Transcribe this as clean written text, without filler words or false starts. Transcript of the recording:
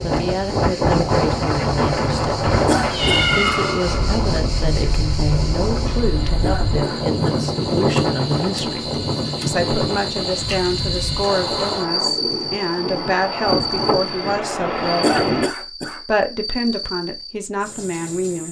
But the attic had no great home in Lancaster. I think it was evident that it contained no clue to help them in the solution of the mystery. I put much of this down to the score of illness and of bad health before he was so ill. But depend upon it, he's not the man we knew